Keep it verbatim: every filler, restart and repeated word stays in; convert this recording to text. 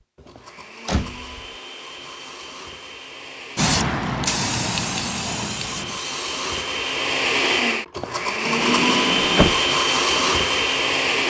(no speech)